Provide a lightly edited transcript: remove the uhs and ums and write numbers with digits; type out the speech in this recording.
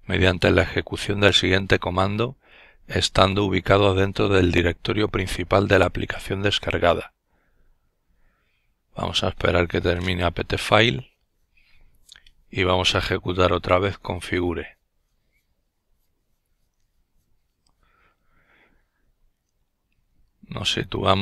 mediante la ejecución del siguiente comando, estando ubicado dentro del directorio principal de la aplicación descargada. Vamos a esperar que termine apt-file y vamos a ejecutar otra vez configure. Nos situamos